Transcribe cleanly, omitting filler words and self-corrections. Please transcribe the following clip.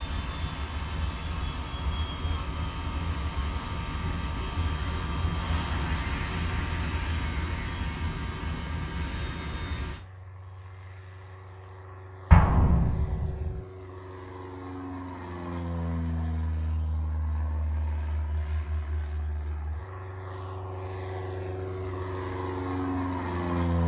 (no speech)